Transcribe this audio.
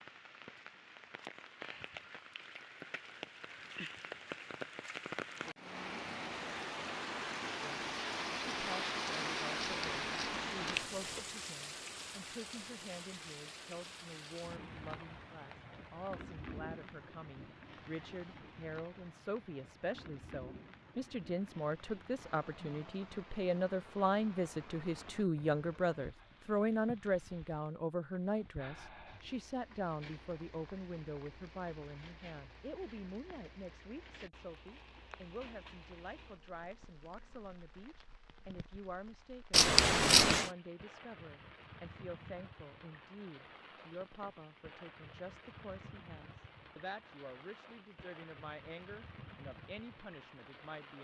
Closer to him, and taking her hand in his, held in a warm, loving clasp. All seemed glad of her coming, Richard, Harold, and Sophie especially so. Mr. Dinsmore took this opportunity to pay another flying visit to his 2 younger brothers. Throwing on a dressing gown over her nightdress, she sat down before the open window with her Bible in her hand. "It will be moonlight next week," said Sophie, "and we'll have some delightful drives and walks along the beach. And if you are mistaken, you'll one day discover it, and feel thankful indeed to your papa for taking just the course he has. For that you are richly deserving of my anger and of any punishment it might be